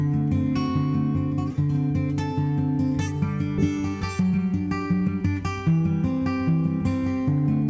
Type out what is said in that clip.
(no speech)